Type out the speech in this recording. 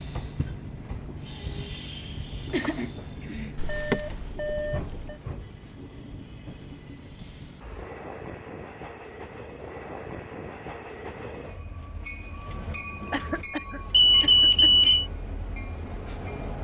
(no speech)